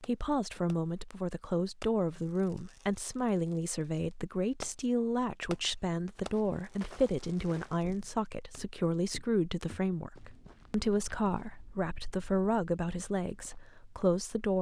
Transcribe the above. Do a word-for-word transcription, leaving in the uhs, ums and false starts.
He paused for a moment before the closed door of the room, and smilingly surveyed the great steel latch which spanned the door and fitted into an iron socket securely screwed to the framework. Into his car, wrapped the fur rug about his legs, closed the door